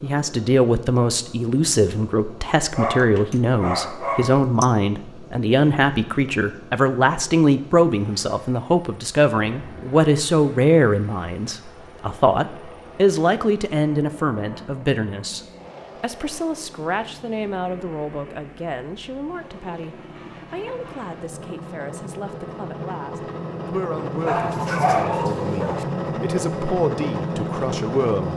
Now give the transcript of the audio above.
He has to deal with the most elusive and grotesque material he knows, his own mind, and the unhappy creature everlastingly probing himself in the hope of discovering what is so rare in minds, a thought, is likely to end in a ferment of bitterness. As Priscilla scratched the name out of the rollbook again, she remarked to Patty, "I am glad this Kate Ferris has left the club at last. We're unworthy to triumph over me. It is a poor deed to crush a worm